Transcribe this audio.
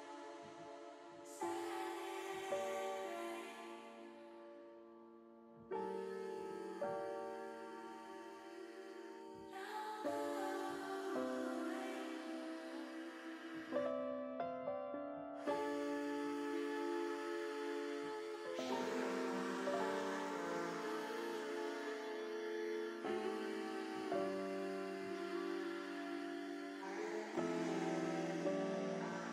(no speech)